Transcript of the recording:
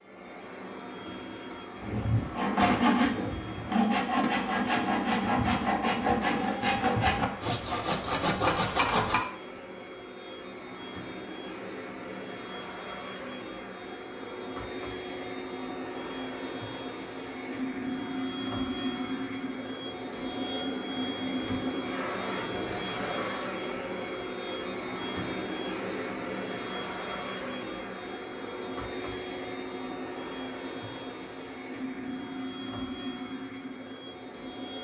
(no speech)